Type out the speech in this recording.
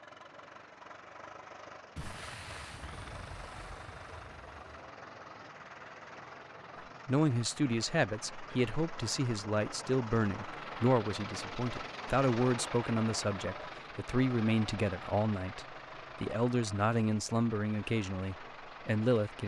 Knowing his studious habits, he had hoped to see his light still burning, nor was he disappointed. Without a word spoken on the subject, the three remained together all night, the elders nodding and slumbering occasionally, and Lilith